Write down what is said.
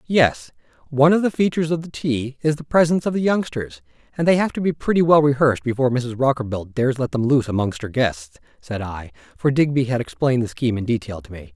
Yes, one of the features of the tea is the presence of the youngsters, and they have to be pretty well rehearsed before Mrs. Rockerbilt dares let them loose amongst her guests, said I, for Digby had explained the scheme in detail to me.